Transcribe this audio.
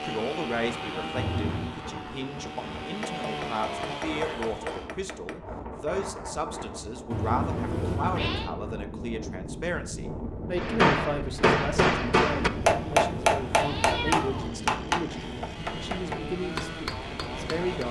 Could all the rays be reflected, which impinge on the internal parts of clear water or crystal, those substances would rather have a cloudy colour than a clear transparency. They do have 5 or 6 lessons in time when she was very fond of language and stuff. She was beginning to speak. It's very dark.